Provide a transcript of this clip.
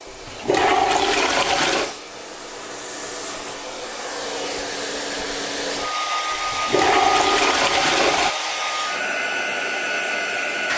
(no speech)